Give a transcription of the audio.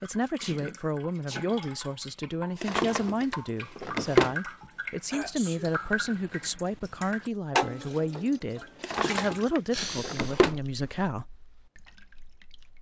"It's never too late for a woman of your resources to do anything she has a mind to do," said I. "It seems to me that a person who could swipe a Carnegie library the way you did should have little difficulty in lifting a musicale."